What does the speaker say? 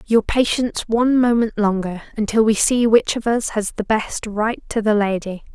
Your patience 1 moment longer until we see which of us has the best right to the lady.